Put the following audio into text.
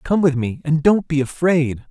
Come with me and don't be afraid.